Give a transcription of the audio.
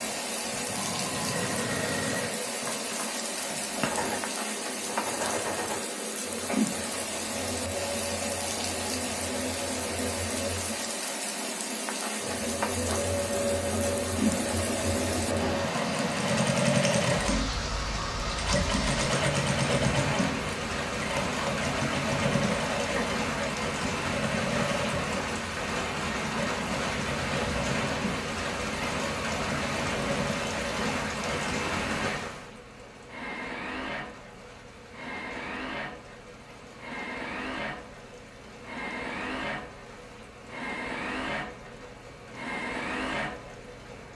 (no speech)